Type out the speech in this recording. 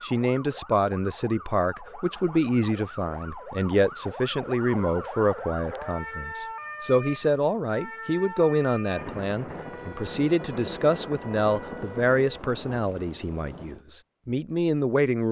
She named a spot in the city park which would be easy to find, and yet sufficiently remote for a quiet conference. So he said all right, he would go in on that plan, and proceeded to discuss with Nell the various personalities he might use. "Meet me in the waiting room